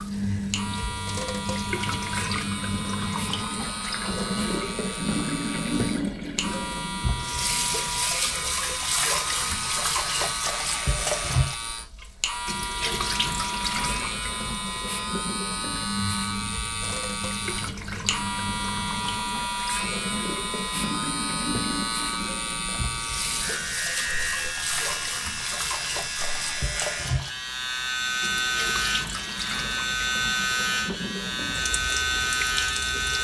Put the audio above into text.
(no speech)